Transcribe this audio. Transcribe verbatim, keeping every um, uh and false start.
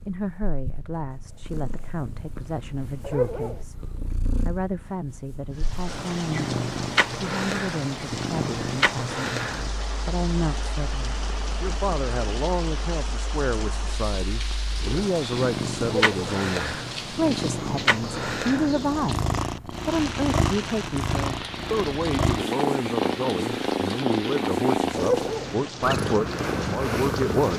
In her hurry, at last, she let the Count take possession of her jewel case. I rather fancied that as he passed down the window, he handed it in to the traveler and the passenger, but I am not certain. Your father had a long account to square with society, and he has the right to settle it his own way. Gracious heavens, neither have I. What on earth do you take me for? Throw it away to the low ends of the gully, and then we led the horses up, foot by foot, hard work it was.